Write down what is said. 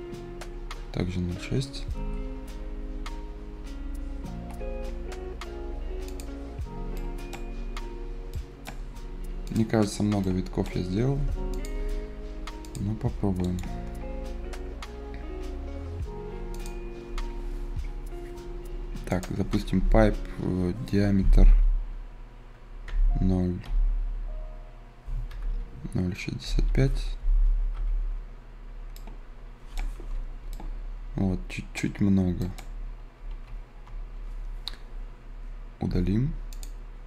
Также 0,6. Мне кажется, много витков я сделал. Ну, попробуем. Так, запустим пайп, диаметр 0,65. Вот, чуть-чуть много. Удалим.